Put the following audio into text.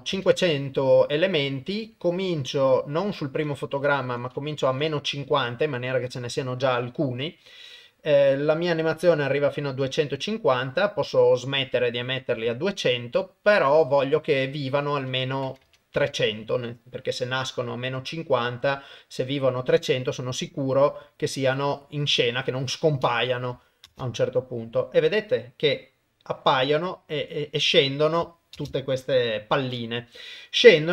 500 elementi, comincio non sul primo fotogramma ma comincio a meno 50 in maniera che ce ne siano già alcuni. La mia animazione arriva fino a 250, posso smettere di emetterli a 200, però voglio che vivano almeno 300, perché se nascono a meno 50, se vivono 300 sono sicuro che siano in scena, che non scompaiano a un certo punto. E vedete che appaiono e scendono tutte queste palline. Scendono